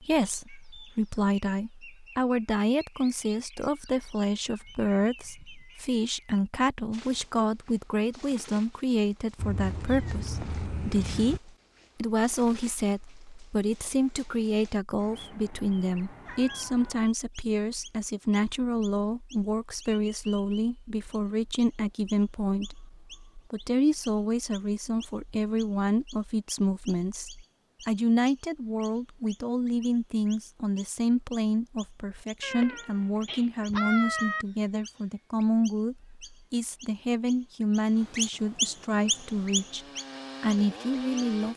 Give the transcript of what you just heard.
"Yes," replied I. "Our diet consists of the flesh of birds, fish, and cattle, which God with great wisdom created for that purpose." "Did he?" It was all he said, but it seemed to create a gulf between them. It sometimes appears as if natural law works very slowly before reaching a given point, but there is always a reason for every one of its movements. A united world with all living things on the same plane of perfection and working harmoniously together for the common good is the heaven humanity should strive to reach. And if you really love